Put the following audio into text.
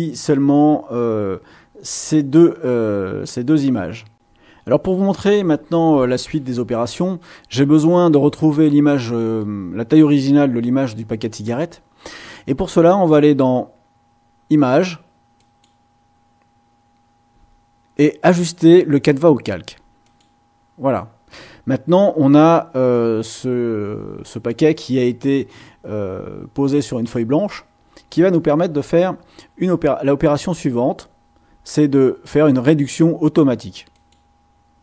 seulement ces deux images. Alors pour vous montrer maintenant la suite des opérations, j'ai besoin de retrouver l'image, la taille originale de l'image du paquet de cigarettes. Et pour cela, on va aller dans Images et ajuster le canevas au calque. Voilà. Maintenant, on a ce paquet qui a été posé sur une feuille blanche, qui va nous permettre de faire l'opération suivante, c'est de faire une réduction automatique.